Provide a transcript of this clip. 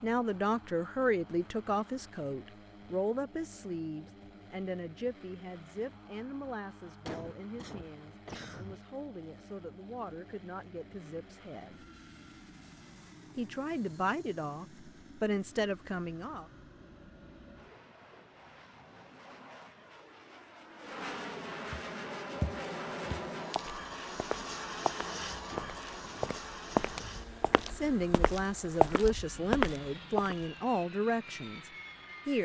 Now the doctor hurriedly took off his coat, rolled up his sleeves, and in a jiffy had Zip and the molasses ball in his hands and was holding it so that the water could not get to Zip's head. He tried to bite it off, but instead of coming off, sending the glasses of delicious lemonade flying in all directions.